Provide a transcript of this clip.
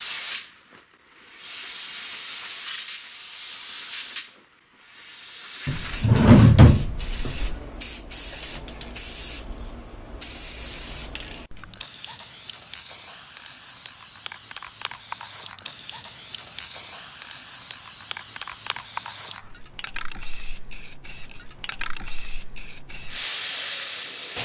(no speech)